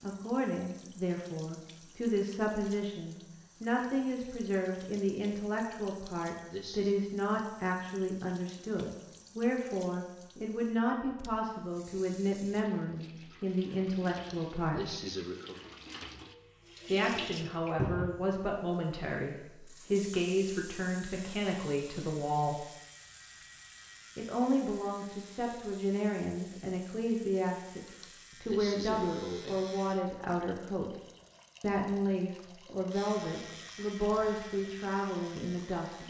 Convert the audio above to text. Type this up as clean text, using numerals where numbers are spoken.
According, therefore, to this supposition, nothing is preserved in the intellectual part that is not actually understood; wherefore it would not be possible to admit memory in the intellectual part. This is a recovery. The action, however, was but momentary. His gaze returned mechanically to the wall. It only belongs to septuagenarians and ecclesiastics to wear doublets or wadded outer coats, satin lace or velvet, laboriously traveling in the dust